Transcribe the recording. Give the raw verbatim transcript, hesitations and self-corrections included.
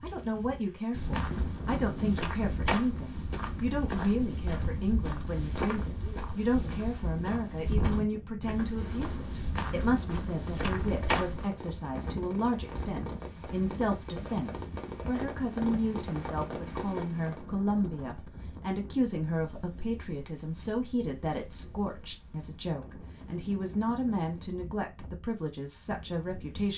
I don't know what you care for. I don't think you care for anything. You don't really care for England when you praise it. You don't care for America even when you pretend to abuse it. It must be said that her wit was exercised to a large extent in self-defense, for her cousin amused himself with calling her Columbia, and accusing her of a patriotism so heated that it scorched as a joke, and he was not a man to neglect the privileges such a reputation